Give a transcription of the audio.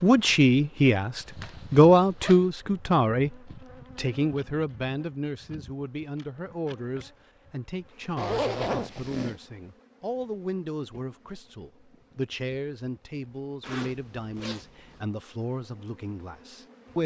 Would she, he asked, go out to Scutari, taking with her a band of nurses who would be under her orders and take charge of the hospital nursing? All the windows were of crystal, the chairs and tables were made of diamonds, and the floors of looking glass.